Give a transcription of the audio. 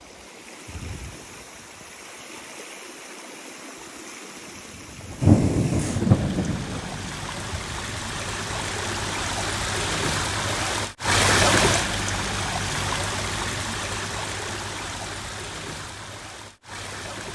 (no speech)